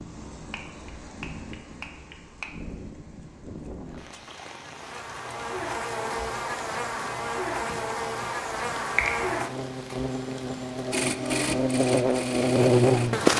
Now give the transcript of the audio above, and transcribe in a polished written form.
(no speech)